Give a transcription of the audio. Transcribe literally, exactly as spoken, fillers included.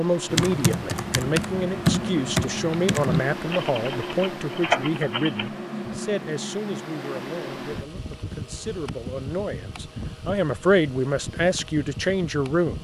almost immediately, and making an excuse to show me on a map in the hall the point to which we had ridden, said as soon as we were alone with a look of considerable annoyance, "I am afraid we must ask you to change your room."